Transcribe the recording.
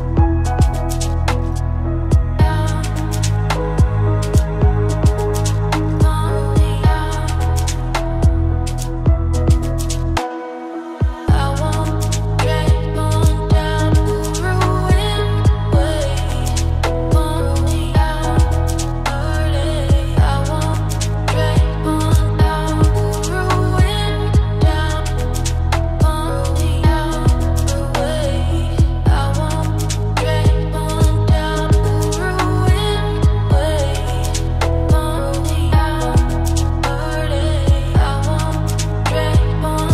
(no speech)